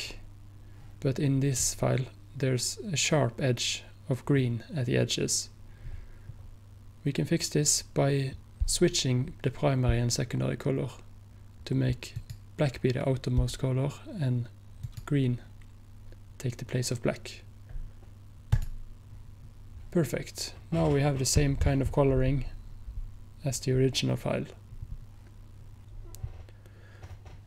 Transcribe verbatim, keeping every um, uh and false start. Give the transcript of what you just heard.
but in this file there's a sharp edge of green at the edges. We can fix this by switching the primary and secondary color to make black be the outermost color and green take the place of black. Perfect. Now we have the same kind of coloring as the original file.